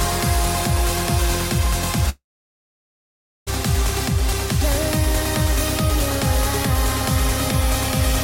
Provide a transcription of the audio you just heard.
(no speech)